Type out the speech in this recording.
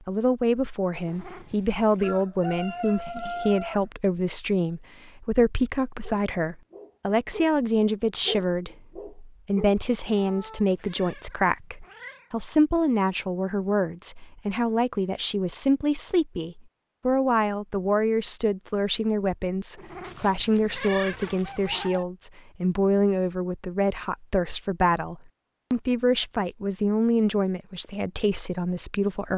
A little way before him, he beheld the old woman whom he had helped over the stream, with her peacock beside her. Alexey Alexandrovitch shivered and bent his hands to make the joints crack. How simple and natural were her words, and how likely that she was simply sleepy. For a while, the warriors stood flourishing their weapons, clashing their swords against their shields, and boiling over with the red-hot thirst for battle. And feverish fight was the only enjoyment which they had tasted on this beautiful earth.